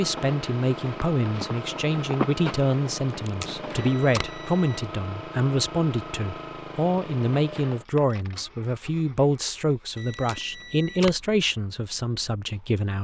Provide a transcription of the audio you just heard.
is spent in making poems and exchanging witty turns sentiments to be read, commented on and responded to, or in the making of drawings with a few bold strokes of the brush in illustrations of some subject given out.